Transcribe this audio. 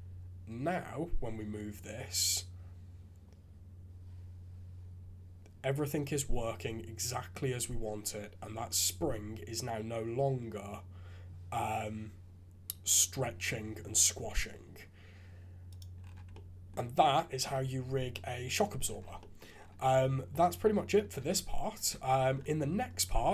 Now, when we move this, everything is working exactly as we want it, and that spring is now no longer stretching and squashing. And that is how you rig a shock absorber. That's pretty much it for this part. In the next part,